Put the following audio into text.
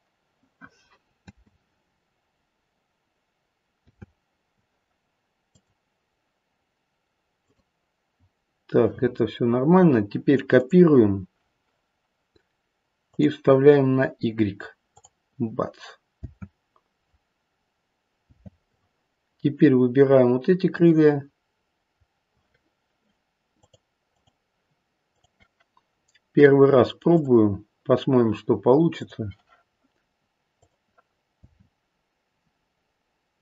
Так, это все нормально. Теперь копируем и вставляем на Y. Бац. Теперь выбираем вот эти крылья. Первый раз пробую. Посмотрим, что получится.